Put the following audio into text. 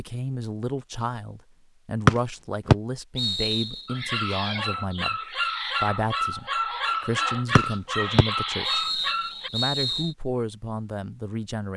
became as a little child and rushed like a lisping babe into the arms of my mother. By baptism, Christians become children of the church. No matter who pours upon them the regeneration